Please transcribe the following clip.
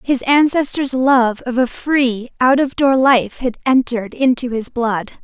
His ancestors' love of a free, out-of-door life had entered into his blood.